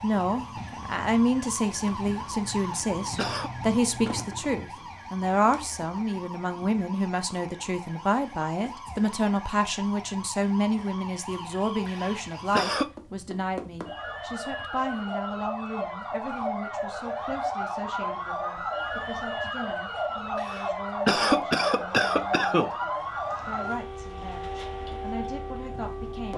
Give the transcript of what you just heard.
No, I mean to say simply, since you insist, that he speaks the truth. And there are some, even among women, who must know the truth and abide by it. The maternal passion, which in so many women is the absorbing emotion of life, was denied me. She swept by him down the long room, everything in which was so closely associated with her. It was after dinner, and one of those royal occasions. There are rights in marriage, and I did what I thought became